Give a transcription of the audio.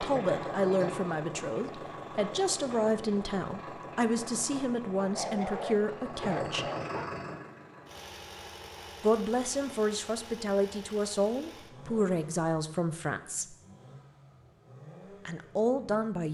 Talbot, I learned from my betrothed, had just arrived in town. I was to see him at once and procure a carriage. God bless him for his hospitality to us all, poor exiles from France. And all done by